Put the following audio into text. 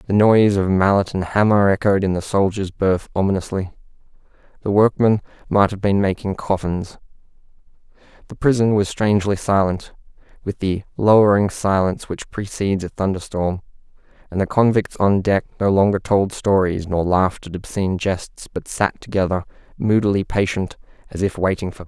The noise of mallet and hammer echoed in the soldier's berth ominously. The workmen might have been making coffins. The prison was strangely silent, with the lowering silence which precedes a thunderstorm, and the convicts on deck no longer told stories nor laughed at obscene jests, but sat together, moodily patient, as if waiting for